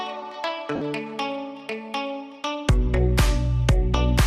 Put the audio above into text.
(no speech)